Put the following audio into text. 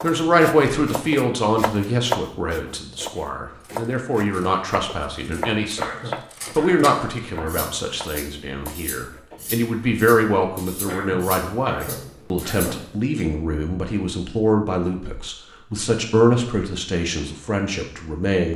There's a right-of-way through the fields onto the Yeswick roads of the squire, and therefore you are not trespassing in any sense. But we are not particular about such things down here, and you would be very welcome if there were no right-of-way. He will attempt leaving the room, but he was implored by Lupex with such earnest protestations of friendship to remain